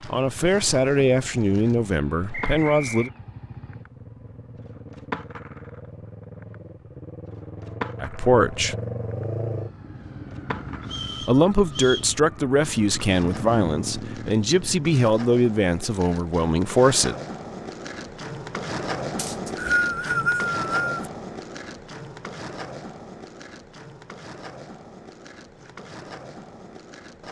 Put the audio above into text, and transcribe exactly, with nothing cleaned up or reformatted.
On a fair Saturday afternoon in November, Penrod's little back porch. A lump of dirt struck the refuse can with violence, and Gypsy beheld the advance of overwhelming forces.